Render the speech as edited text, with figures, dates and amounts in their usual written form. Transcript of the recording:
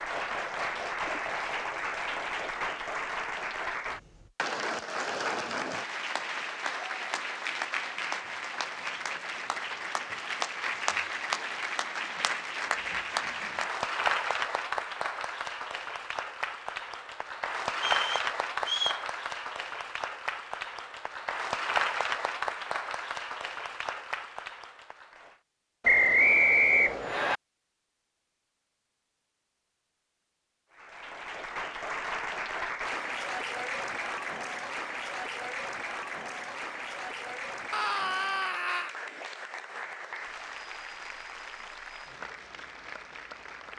(no speech)